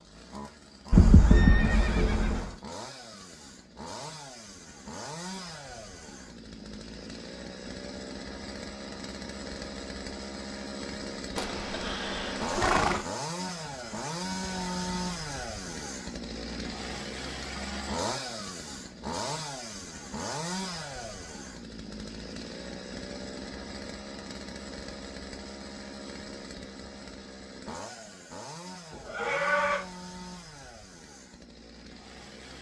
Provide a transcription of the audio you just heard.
(no speech)